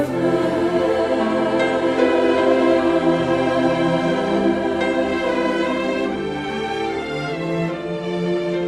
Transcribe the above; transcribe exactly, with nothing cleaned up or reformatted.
(no speech)